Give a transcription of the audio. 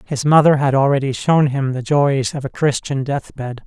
His mother had already shown him the joys of a Christian deathbed.